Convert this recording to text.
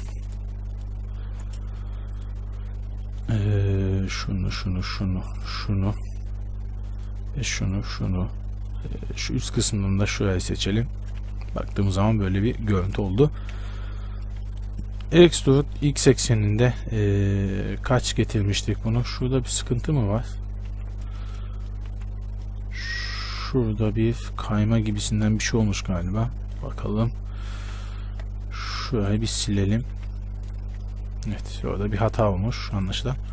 Şunu ve şunu. Şu üst kısmını da şuraya seçelim. Baktığımız zaman böyle bir görüntü oldu. Extrude X ekseninde kaç getirmiştik bunu? Şurada bir sıkıntı mı var? Şurada bir kayma gibisinden bir şey olmuş galiba. Bakalım. Şurayı bir silelim. Evet, orada bir hata olmuş anlaşılan.